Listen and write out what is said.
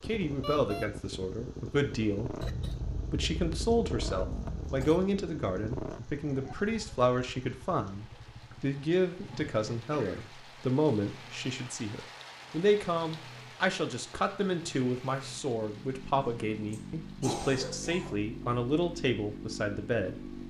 Katie rebelled against this order a good deal, but she consoled herself by going into the garden and picking the prettiest flowers she could find to give to Cousin Helen the moment she should see her. When they come, I shall just cut them in two with my sword, which Papa gave me, was placed safely on a little table beside the bed.